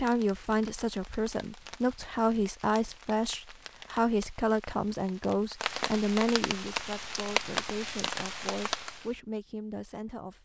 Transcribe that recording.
time you find such a person, note how his eyes flash, how his color comes and goes, and the many irrespectful gradations of voice which make him the center of